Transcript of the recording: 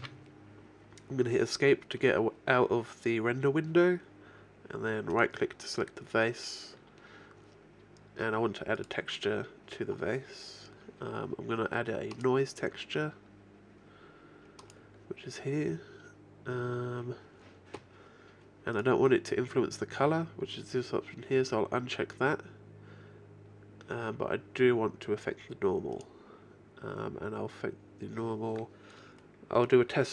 I'm going to hit escape to get out of the render window, and then right click to select the vase, and I want to add a texture to the vase. I'm going to add a noise texture, which is here, and I don't want it to influence the colour, which is this option here, so I'll uncheck that, but I do want to affect the normal, and I'll affect the normal. I'll do a test